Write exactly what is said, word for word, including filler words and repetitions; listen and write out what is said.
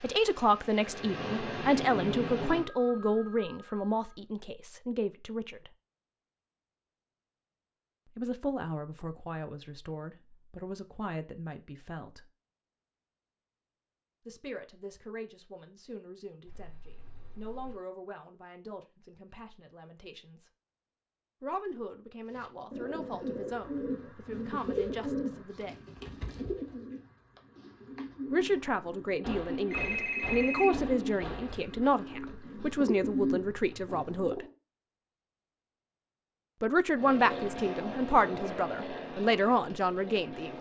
At eight o'clock the next evening, Aunt Ellen took a quaint old gold ring from a moth-eaten case and gave it to Richard. It was a full hour before quiet was restored, but it was a quiet that might be felt. The spirit of this courageous woman soon resumed its energy, no longer overwhelmed by indulgence and compassionate lamentations. Robin Hood became an outlaw through no fault of his own, but through the common injustice of the day. Richard travelled a great deal in England, and in the course of his journeying came to Nottingham, which was near the woodland retreat of Robin Hood. But Richard won back his kingdom and pardoned his brother, and later on John regained the English